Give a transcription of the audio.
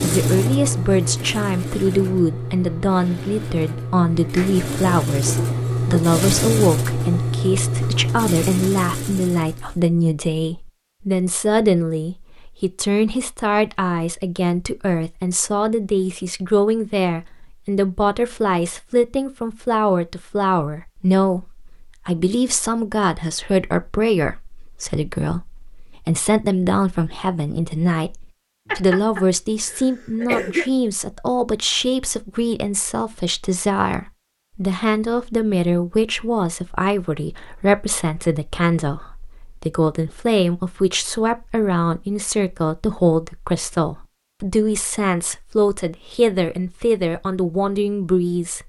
The earliest birds chimed through the wood, and the dawn glittered on the dewy flowers. The lovers awoke and kissed each other and laughed in the light of the new day. Then suddenly, he turned his tired eyes again to earth and saw the daisies growing there and the butterflies flitting from flower to flower. "No, I believe some god has heard our prayer," said the girl, "and sent them down from heaven in the night. To the lovers they seemed not dreams at all, but shapes of greed and selfish desire." The handle of the mirror, which was of ivory, represented the candle, the golden flame of which swept around in a circle to hold the crystal. Dewy scents floated hither and thither on the wandering breeze.